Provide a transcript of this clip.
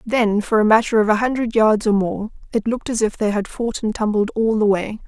Then, for a matter of 100 yards or more, it looked as if they had fought and tumbled all the way.